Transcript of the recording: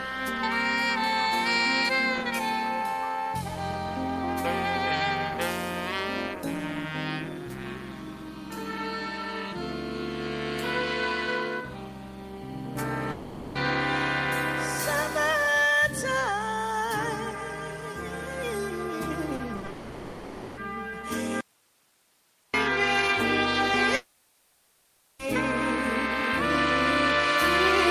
(no speech)